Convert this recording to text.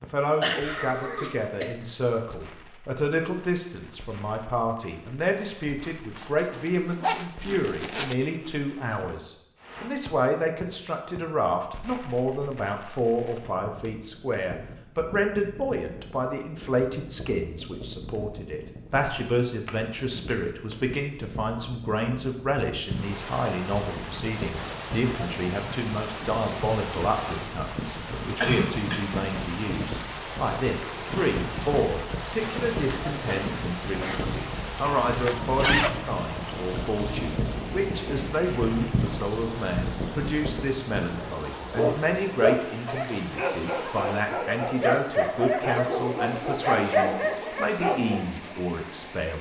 fellows all gathered together in circle at a little distance from my party, and there disputed with great vehemence and fury for nearly 2 hours. In this way they constructed a raft not more than about 4 or 5 feet square, but rendered buoyant by the inflated skins which supported it. Bathsheba's adventurous spirit was beginning to find some grains of relish in these highly novel proceedings. The infantry have 2 most diabolical upward cuts, which we are too humane to use, like this, 3, 4. Particular discontents and grievances are either of body, mind, or fortune, which, as they wound the soul of man, produce this melancholy, and many great inconveniences, by that antidote of good counsel and persuasion, may be eased or expelled.